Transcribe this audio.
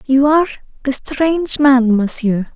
You are a strange man, monsieur.